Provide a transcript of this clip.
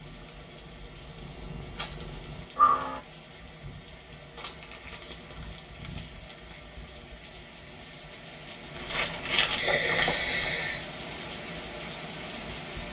(no speech)